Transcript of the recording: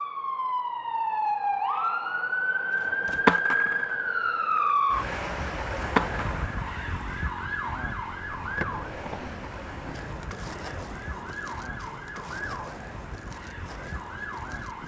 (no speech)